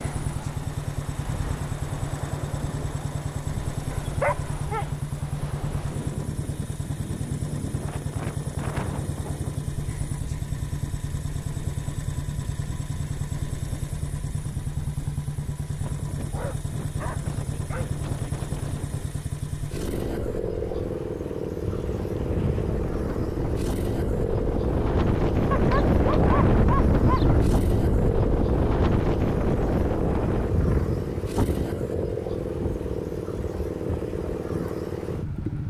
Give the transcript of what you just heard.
(no speech)